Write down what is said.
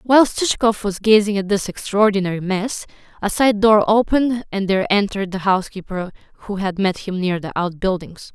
Whilst Chichikov was gazing at this extraordinary mess, a side door opened and there entered the housekeeper who had met him near the outbuildings.